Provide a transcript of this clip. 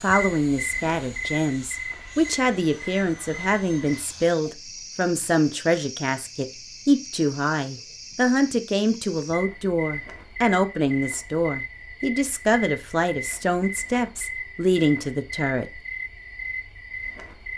following the scattered gems, which had the appearance of having been spilled from some treasure casket heaped too high. The hunter came to a low door, and opening this door, he discovered a flight of stone steps leading to the turret.